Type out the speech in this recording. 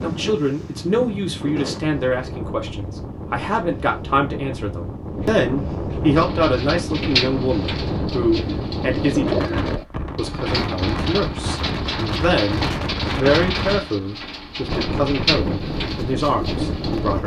Now children, it's no use for you to stand there asking questions. I haven't got time to answer them. Then, he helped out a nice-looking young woman, who, Aunt Izzy told him, was Cousin Helen's nurse. And then, very carefully, lifted Cousin Helen in his arms and brought her